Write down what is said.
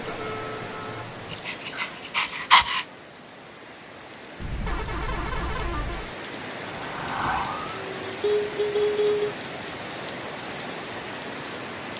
(no speech)